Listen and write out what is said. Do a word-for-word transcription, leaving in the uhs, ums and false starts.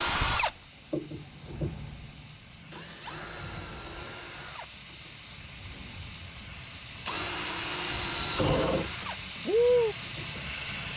(no speech)